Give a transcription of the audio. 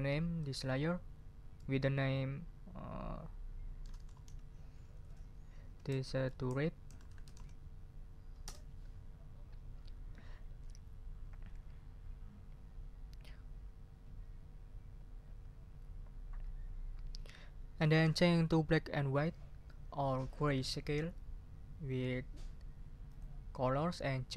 name this layer with the name this to red. And then change to black and white or gray scale with colors and